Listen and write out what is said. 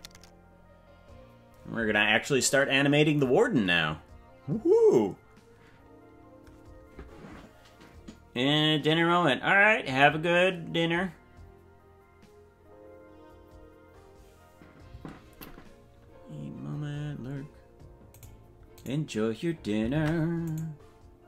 We're gonna actually start animating the Warden now. Woohoo! And dinner moment. Alright, have a good dinner. Eat moment, lurk. Enjoy your dinner.